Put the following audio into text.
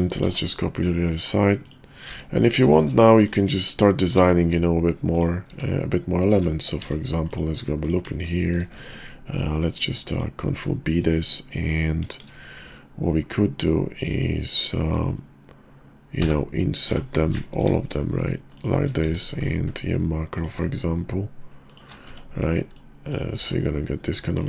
And let's just copy to the other side. And if you want now, you can just start designing, you know, a bit more elements. So for example, let's grab a loop in here. Let's just Control B this, and what we could do is, you know, inset them, all of them, right, like this, and here macro, for example, right. So you're gonna get this kind of